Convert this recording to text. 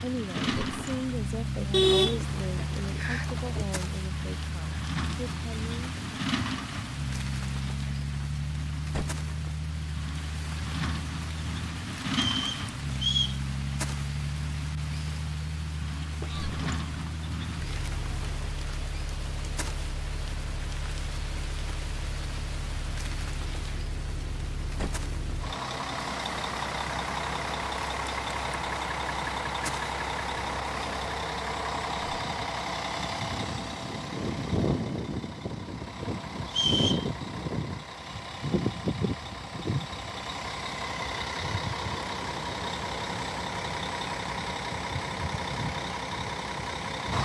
Anyway, it seemed as if they had always lived in a comfortable home in a big house. Did Henry?